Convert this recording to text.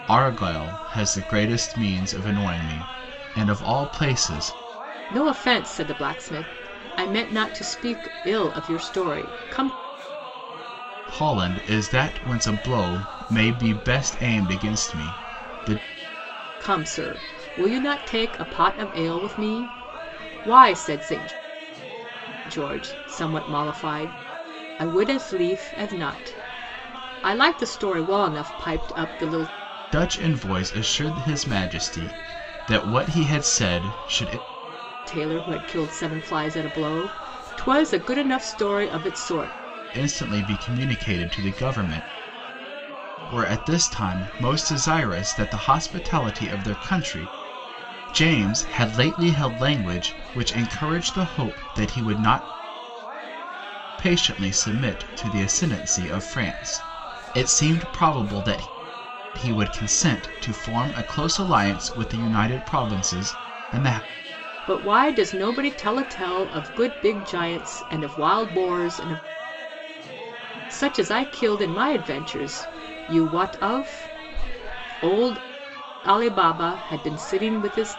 Argyle has the greatest means of annoying me, and of all places. No offence, said the blacksmith. I meant not to speak ill of your story. Come. Holland is that whence a blow may be best aimed against me. Come, sir, will you not take a pot of ale with me? Why, said St. George, somewhat mollified, I would as lief as not. I like the story well enough, piped up the little Dutch envoys assured his Majesty that what he had said should Taylor, who had killed 7 flies at a blow, 'twas a good enough story of its sort, instantly be communicated to the government, were at this time most desirous that the hospitality of their country. James had lately held language which encouraged the hope that he would not patiently submit to the ascendancy of France. It seemed probable that he would consent to form a close alliance with the United Provinces and the But why does nobody tell a tale of good big giants and of wild boars and of such as I killed in my adventures? You wot of? Old Ali Baba had been sitting with his